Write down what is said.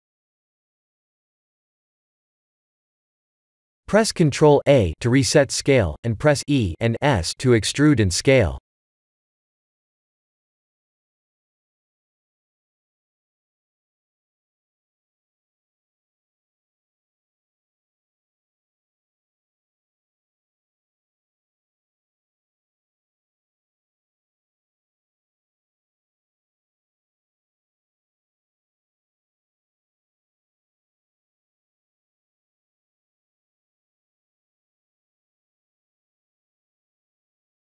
Press Ctrl A to reset scale, and press E and S to extrude and scale.